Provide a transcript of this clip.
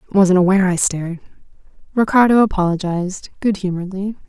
Wasn't aware I stared. Ricardo apologized, good-humoredly,